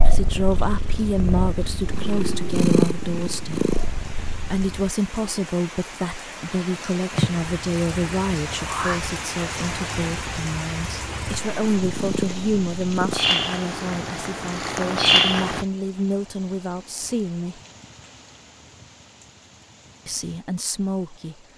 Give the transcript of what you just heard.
As he drove up, he and Margaret stood close together on the doorstep, and it was impossible but that the recollection of the day of the riot should force itself into both their minds. It were only for to humour the master I went on as if I thought he'd knock and leave Milton without seeing me. And smoky,